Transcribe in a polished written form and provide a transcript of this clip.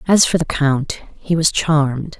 As for the Count, he was charmed.